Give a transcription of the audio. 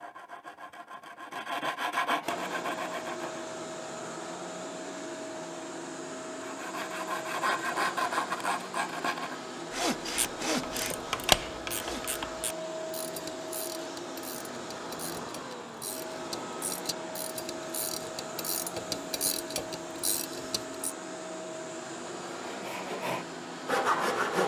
(no speech)